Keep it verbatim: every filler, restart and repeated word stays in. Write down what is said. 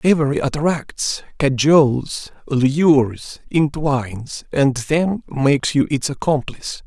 Ivory attracts, cajoles, lures, entwines, and then makes you its accomplice.